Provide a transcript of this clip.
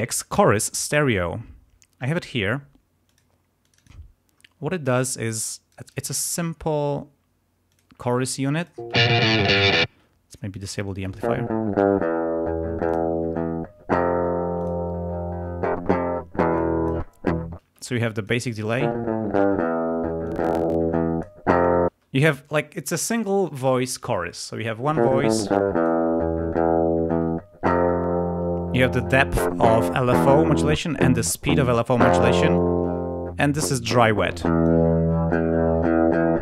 Chorus Stereo. I have it here. What it does is it's a simple chorus unit. Let's maybe disable the amplifier. So you have the basic delay. You have, like, it's a single voice chorus. So you have one voice. You have the depth of LFO modulation and the speed of LFO modulation. And this is dry wet.